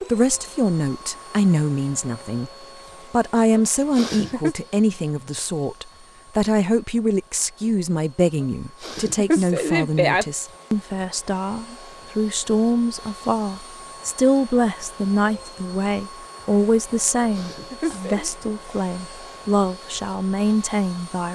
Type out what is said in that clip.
The rest of your note I know means nothing, but I am so unequal to anything of the sort that I hope you will excuse my begging you to take no further notice. Fair star, through storms afar, still bless the night the way, always the same, a vestal flame, love shall maintain thy